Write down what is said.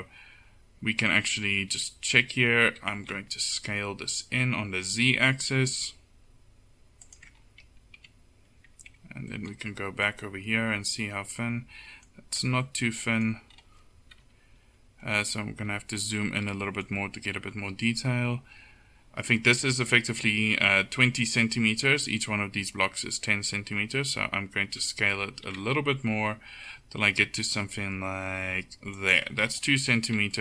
we can actually just check here. I'm going to scale this in on the Z-axis. And then we can go back over here and see how thin. That's not too thin. So I'm going to have to zoom in a little bit more to get a bit more detail. I think this is effectively 20 centimeters. Each one of these blocks is 10 centimeters. So I'm going to scale it a little bit more till I get to something like there. That's 2 centimeters.